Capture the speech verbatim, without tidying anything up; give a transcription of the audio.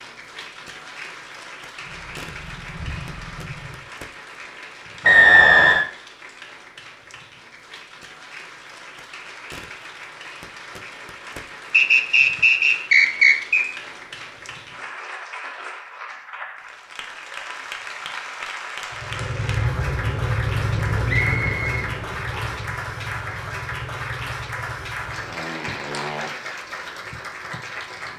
(no speech)